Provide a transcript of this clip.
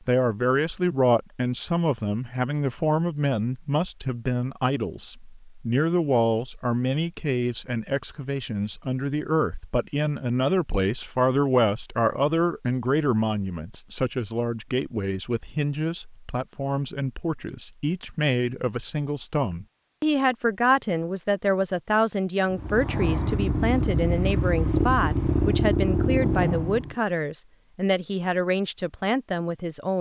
They are variously wrought, and some of them, having the form of men, must have been idols. Near the walls are many caves and excavations under the earth, but in another place, farther west, are other and greater monuments, such as large gateways with hinges, platforms, and porches, each made of a single stone. What he had forgotten was that there was 1,000 young fir trees to be planted in a neighboring spot, which had been cleared by the woodcutters, and that he had arranged to plant them with his own